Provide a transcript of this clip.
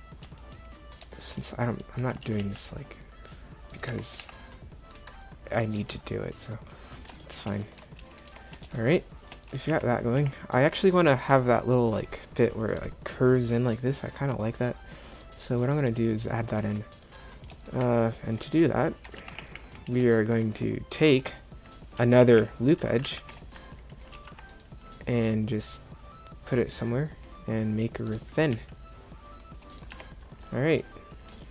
since I'm not doing this like because I need to do it, so it's fine. Alright, we've got that going. I actually want to have that little like bit where it like curves in like this. I kind of like that. So what I'm going to do is add that in. And to do that, we are going to take another loop edge and just put it somewhere and make her thin. Alright,